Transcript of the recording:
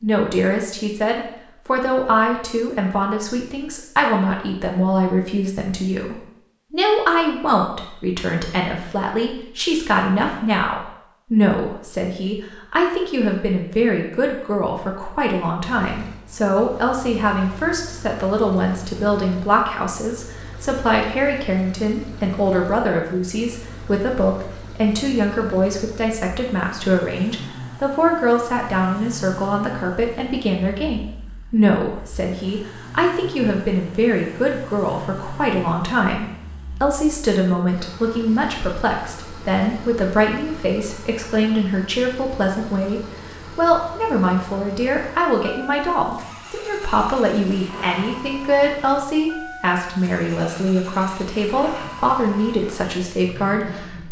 "No, dearest," he said, "for though I, too, am fond of sweet things, I will not eat them while I refuse them to you." "No, I won't," returned Enna flatly. "She's got enough now." "No," said he, "I think you have been a very good girl for quite a long time." So Elsie, having first set the little ones to building block houses, supplied Harry Carrington, an older brother of Lucy's, with a book, and 2 younger boys with dissected maps to arrange, the 4 girls sat down in a circle on the carpet and began their game. "No," said he, "I think you have been a very good girl for quite a long time." Elsie stood a moment, looking much perplexed, then, with a brightening face, exclaimed in her cheerful, pleasant way, "Well, never mind, Flora dear, I will get you my doll." "Didn't your papa let you eat anything good, Elsie?" asked Mary Leslie across the table. Father needed such a safeguard.